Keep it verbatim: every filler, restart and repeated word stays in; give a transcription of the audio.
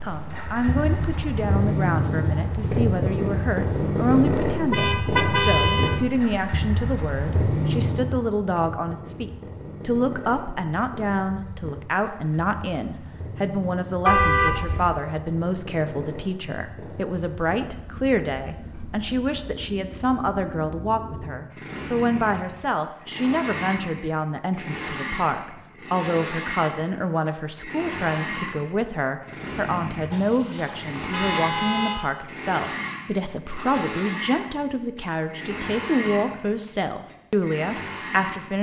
Come, I'm going to put you down on the ground for a minute to see whether you are hurt or only pretending." So, suiting the action to the word, she stood the little dog on its feet. To look up and not down, to look out and not in, had been one of the lessons which her father had been most careful to teach her. It was a bright, clear day, and she wished that she had some other girl to walk with her, for when by herself she never ventured beyond the entrance to the park, although if her cousin or one of her school friends could go with her, her aunt had no objection to her walking in the park itself. "Fidessa probably jumped out of the carriage to take a walk herself." Julia, after finishing